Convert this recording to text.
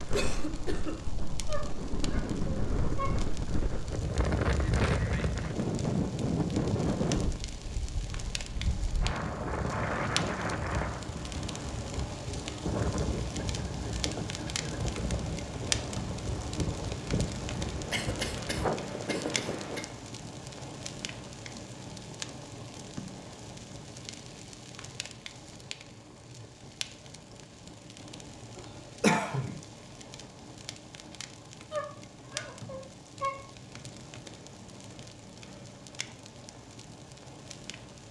(no speech)